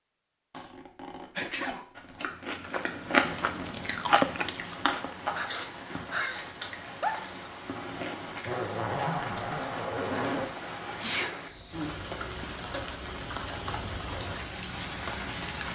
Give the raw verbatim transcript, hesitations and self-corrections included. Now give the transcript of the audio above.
(no speech)